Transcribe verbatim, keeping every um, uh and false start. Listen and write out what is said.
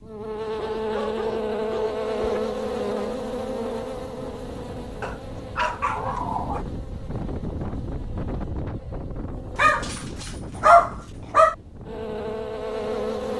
(no speech)